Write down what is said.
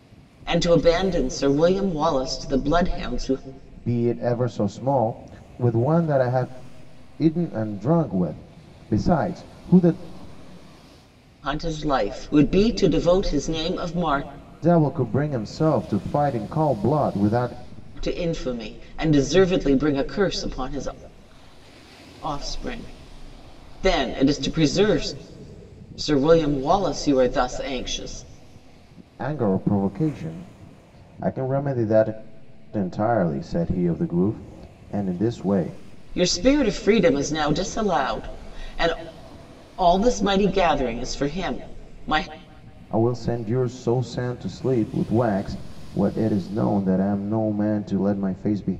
and to abandon Sir William Wallace to the bloodhounds who, be it ever so small, with one that I have eaten and drunk with. Besides, who the hunt his life would be to devote his name of Mark devil could bring himself to fight in cold blood without to infamy, and deservedly bring a curse upon his offspring. Then it is to preserve Sir William Wallace you are thus anxious. Anger or provocation? I can remedy that entirely, said he of the Grove, and in this way. Your spirit of freedom is now disallowed, and all this mighty gathering is for him. I will send yours so sound to sleep with wax, where it is known that I am no man to let my face be